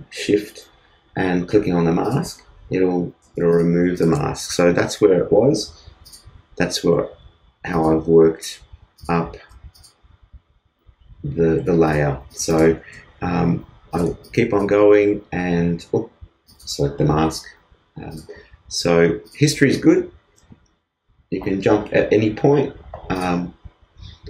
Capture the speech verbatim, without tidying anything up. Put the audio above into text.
shift and clicking on the mask, it'll it'll remove the mask. So that's where it was. That's what how I've worked up the the layer. So um, I'll keep on going and oh, select the mask. Um, so history is good. You can jump at any point. Um,